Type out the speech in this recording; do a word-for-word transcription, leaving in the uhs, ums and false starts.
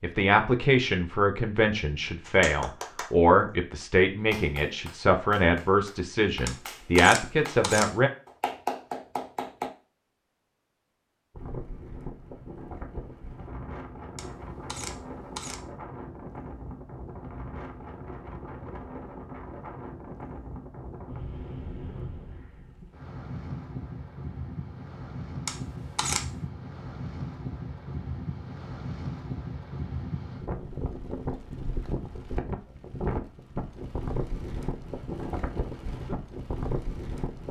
If the application for a convention should fail, or if the state making it should suffer an adverse decision, the advocates of that re-